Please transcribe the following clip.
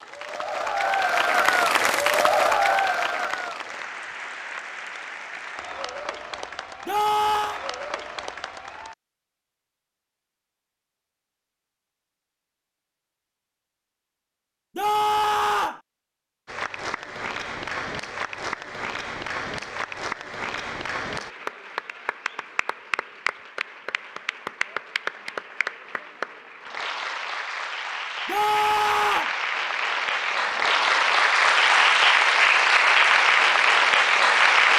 (no speech)